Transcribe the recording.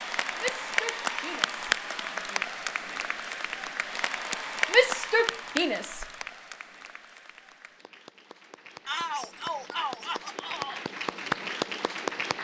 Mr. Penis. Ow, ow, ow, ow, ow.